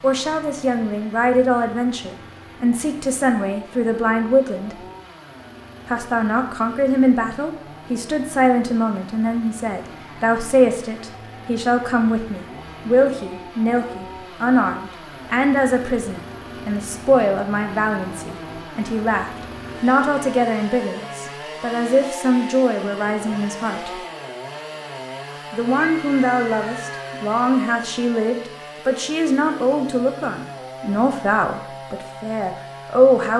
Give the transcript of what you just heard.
Or shall this youngling ride at all adventure, and seek to Sunway through the blind woodland? Hast thou not conquered him in battle? He stood silent a moment, and then he said, Thou sayest it. He shall come with me. Will he, nill he, unarmed, and as a prisoner, in the spoil of my valiancy. And he laughed, not altogether in bitterness, but as if some joy were rising in his heart. The one whom thou lovest, long hath she lived, but she is not old to look on, nor foul, but fair. Oh, how